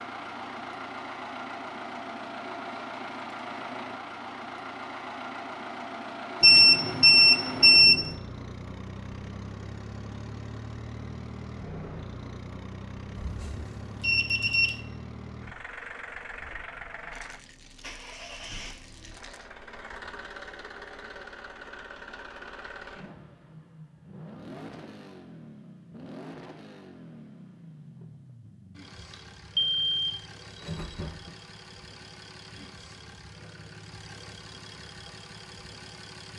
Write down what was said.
(no speech)